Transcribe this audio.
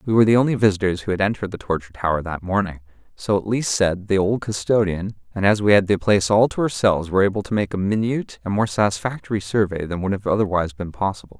We were the only visitors who had entered the torture tower that morning, so at least said the old custodian, and as we had the place all to ourselves, were able to make a minute and more satisfactory survey than would have otherwise been possible.